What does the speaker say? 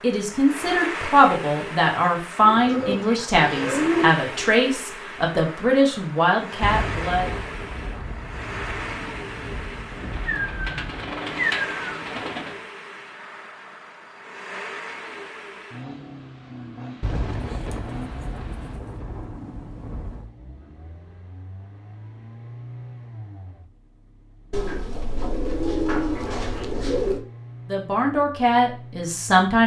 It is considered probable that our fine English tabbies have a trace of the British wildcat blood. The barn door cat is sometimes